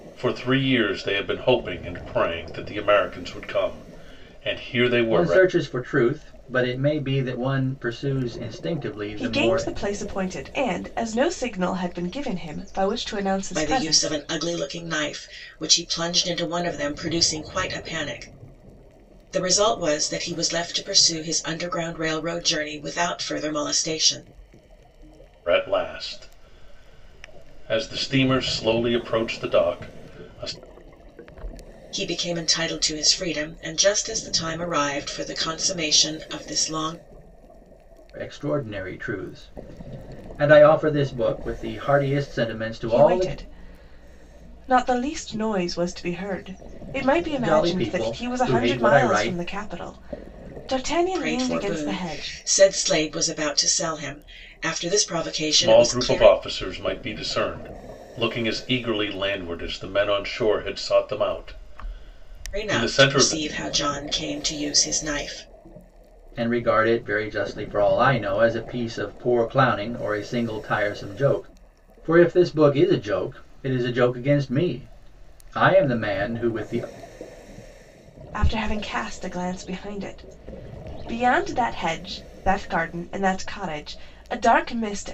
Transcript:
For 3 years they had been hoping and praying that the Americans would come. And here they were. One searches for truth, but it may be that one pursues instinctively the more... He gained the place appointed, and, as no signal had been given him by which to announce his presence... By the use of an ugly-looking knife, which he plunged into one of them, producing quite a panic. The result was that he was left to pursue his Underground Railroad journey without further molestation. At last. As the steamer slowly approached the dock, he became entitled to his freedom, and just as the time arrived for the consummation of this long... extraordinary truths. And I offer this book with the heartiest sentiments to all... He waited. Not the least noise was to be heard. It might be imagined that he was 100 miles from the capital. D'Artagnan leaned against the hedge. Said Slade was about to sell him. After this provocation, a small group of officers might be discerned, looking as eagerly landward as the men on shore had sought them out. In the center to perceive how John came to use his knife. And regard it, very justly for all I know, as a piece of poor clowning or a single tiresome joke. For if this book is a joke, it is a joke against me. I am the man who with the... After having cast a glance behind it. Beyond that hedge, that garden, and that cottage, a dark mist